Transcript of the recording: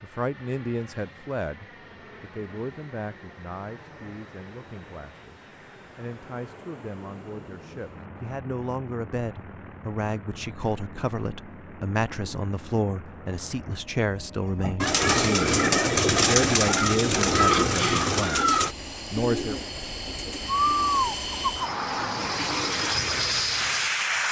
The frightened Indians had fled, but they lured them back with knives, beads, and looking glasses, and enticed 2 of them on board their ship. She had no longer a bed. A rag which she called her coverlet, a mattress on the floor, and a seatless chair still remained. She shared the ideas and habits of these last. Nor is there